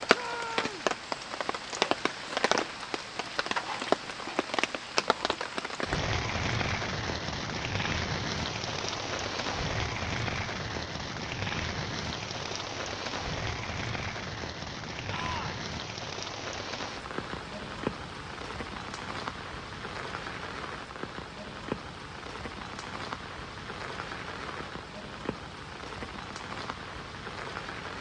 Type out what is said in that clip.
(no speech)